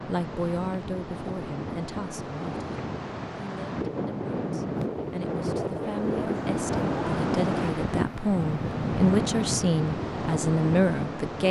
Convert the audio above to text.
like Boiardo before him and Tasso after him, he lived and wrote, and it was to the family of Este that he dedicated that poem, in which are seen, as in a mirror, the